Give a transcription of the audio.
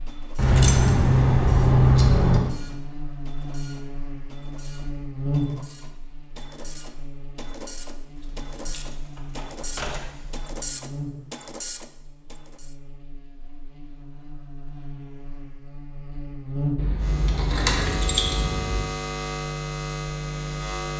(no speech)